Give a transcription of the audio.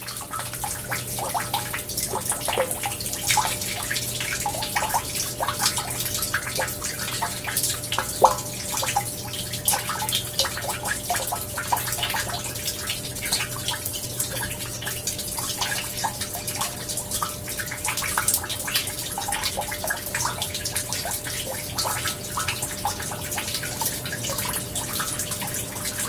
(no speech)